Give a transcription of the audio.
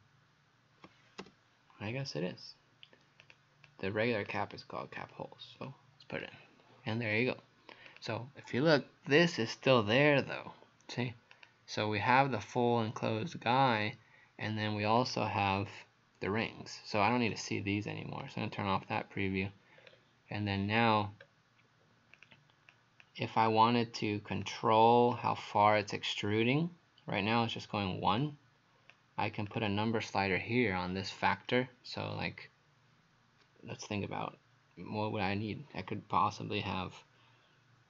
I guess it is. The regular cap is called cap holes, so let's put it in. And there you go. So if you look, this is still there though. See? So we have the full enclosed guy, and then we also have the rings. So I don't need to see these anymore. So I'm going to turn off that preview. And then now, if I wanted to control how far it's extruding, right now it's just going 1. I can put a number slider here on this factor. So like, let's think about what would I need. I could possibly have